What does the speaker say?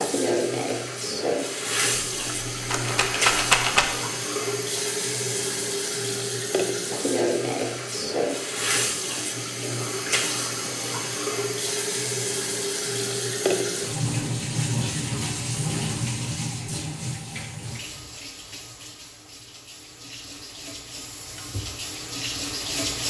(no speech)